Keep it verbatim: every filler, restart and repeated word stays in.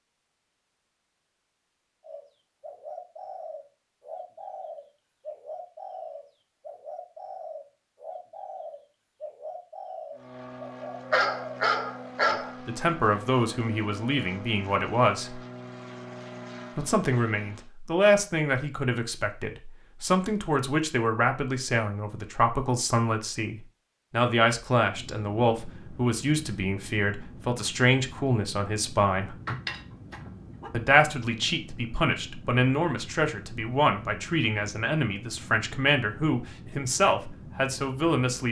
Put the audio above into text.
The temper of those whom he was leaving being what it was. But something remained, the last thing that he could have expected, something towards which they were rapidly sailing over the tropical sunlit sea. Now the ice clashed, and the wolf, who was used to being feared, felt a strange coolness on his spine. A dastardly cheat to be punished, but an enormous treasure to be won by treating as an enemy this French commander who, himself, had so villainously